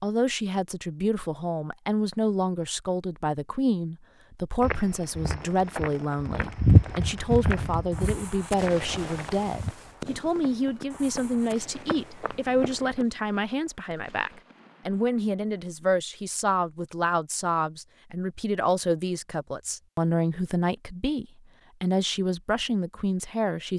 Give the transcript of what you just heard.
Although she had such a beautiful home and was no longer scolded by the queen, the poor princess was dreadfully lonely, and she told her father that it would be better if she were dead. He told me he would give me something nice to eat if I would just let him tie my hands behind my back. And when he had ended his verse, he sobbed with loud sobs, and repeated also these couplets, wondering who the knight could be. And as she was brushing the queen's hair, she